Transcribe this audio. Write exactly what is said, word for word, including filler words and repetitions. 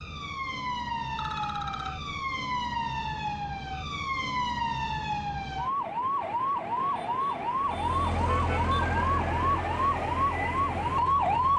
(no speech)